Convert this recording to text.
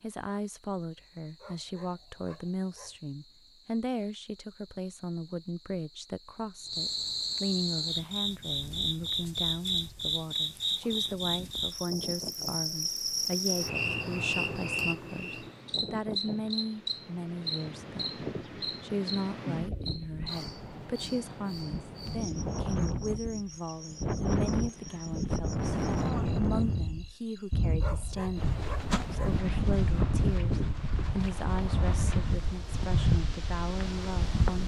His eyes followed her as she walked toward the mill stream, and there she took her place on the wooden bridge that crossed it, leaning over the handrail and looking down into the water. She was the wife of one Joseph Arlen, a Jaeger who was shot by smugglers, but that is many, many years ago. She is not light in her head, but she is harmless. Then came a withering volley, and many of the gallant fellows fell. Among them, he who carried the standard was overflowed with tears, and his eyes rested with an expression of devouring love on